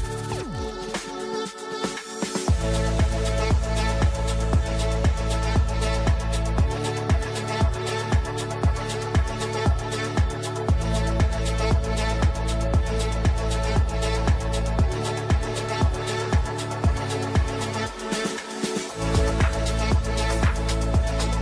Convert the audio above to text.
(no speech)